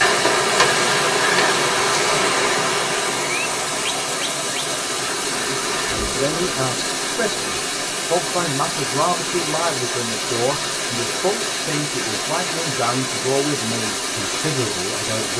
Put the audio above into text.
Then we have Preston. Faultline Matt would rather see lively from the shore, and his folks think it will quieten him down to go with me. Considerable about